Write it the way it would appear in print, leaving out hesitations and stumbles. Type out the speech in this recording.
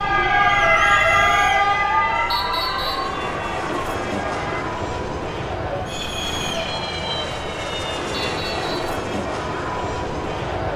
(no speech)